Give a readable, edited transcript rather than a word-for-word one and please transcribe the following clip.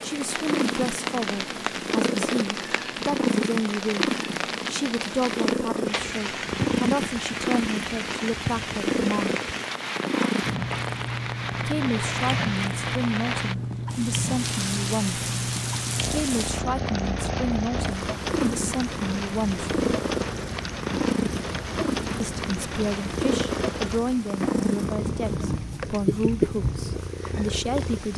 She was swimming breast forward, as was he. That was his only way. She with a dog-like paddling stroke, and often she turned her head to look backward at the man. Came most striking in spring and autumn, in the centenary ones. Came most striking in spring and autumn, in the centenary ones. Must have been spearing fish, or drawing them from nearby depths upon rude hooks, and the Shell people